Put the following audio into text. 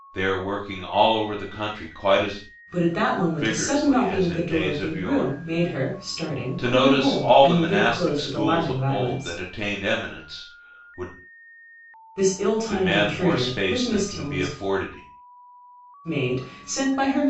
They're working all over the country quite as But at that moment, the sudden knocking at the door of the room made her, starting, to notice all the monastic schools of old that attained eminence would demand more space than can be afforded. Maid, sent by her